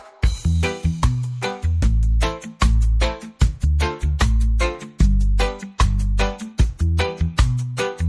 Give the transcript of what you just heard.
(no speech)